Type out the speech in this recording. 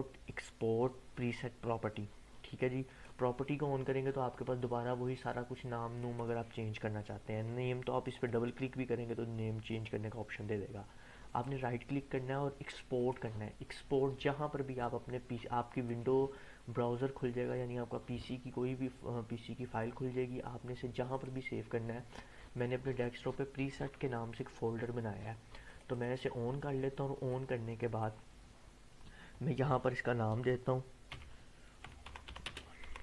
Export preset property, ठीक है जी। Property को ऑन करेंगे तो आपके पास दोबारा वही सारा कुछ नाम नूम अगर आप चेंज करना चाहते हैं, नेम तो आप इस पर डबल क्लिक भी करेंगे तो नेम चेंज करने का ऑप्शन दे देगा। आपने राइट क्लिक करना है और एक्सपोर्ट करना है। एक्सपोर्ट जहाँ पर भी आप अपने आपकी विंडो ब्राउज़र खुल जाएगा, यानी आपका पीसी की कोई भी पीसी की फ़ाइल खुल जाएगी, आपने से जहाँ पर भी सेव करना है। मैंने अपने डेस्कटॉप पे प्रीसेट के नाम से एक फ़ोल्डर बनाया है, तो मैं इसे ऑन कर लेता हूँ। ऑन करने के बाद मैं यहाँ पर इसका नाम देता हूँ